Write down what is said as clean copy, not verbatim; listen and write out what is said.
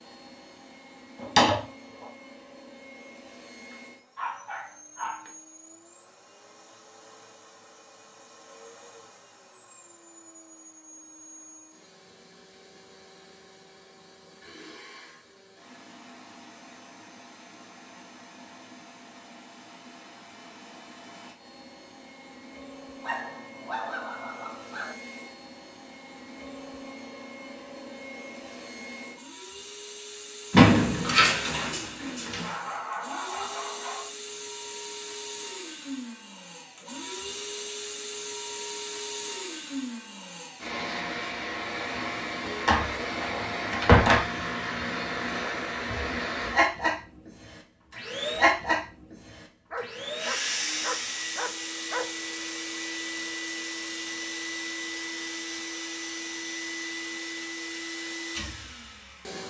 (no speech)